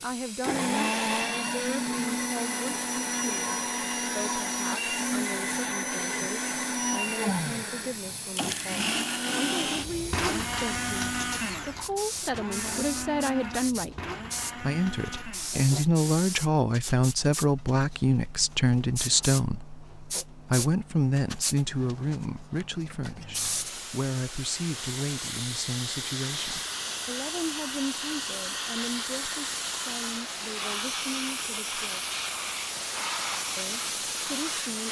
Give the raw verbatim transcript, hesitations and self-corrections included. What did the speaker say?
I have done enough to deserve being called worshipful too, though perhaps, under the circumstances, I may obtain forgiveness for my fault. Uncle Woodley, thank you. The whole settlement would have said I had done right. I entered, and in a large hall I found several black eunuchs turned into stone. I went from thence into a room richly furnished, where I perceived a lady in the same situation. Eleven had been counted, and in breathless silence they were listening to the play. First, to the scene